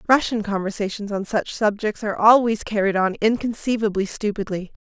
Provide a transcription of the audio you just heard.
Russian conversations on such subjects are always carried on inconceivably stupidly.